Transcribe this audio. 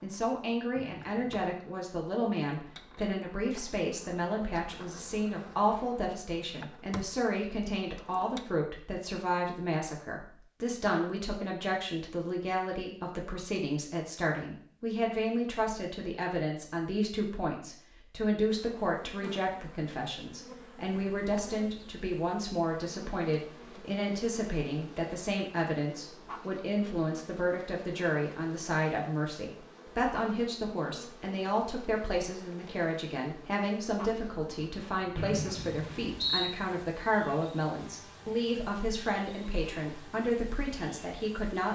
And so angry and energetic was the little man that in a brief space the melon patch was a scene of awful devastation, and the surrey contained all the fruit that survived the massacre. This done, we took an objection to the legality of the proceedings at starting. We had vainly trusted to the evidence on these 2 points to induce the court to reject the confessions, and we were destined to be once more disappointed in anticipating that the same evidence would influence the verdict of the jury on the side of mercy. Beth unhitched the horse, and they all took their places in the carriage again, having some difficulty to find places for their feet on account of the cargo of melons. Leave of his friend and patron, under the pretense that he could not